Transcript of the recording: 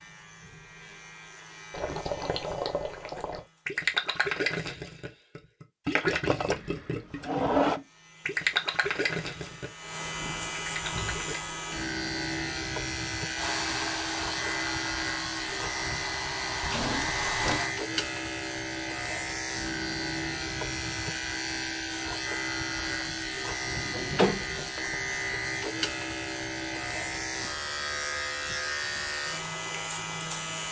(no speech)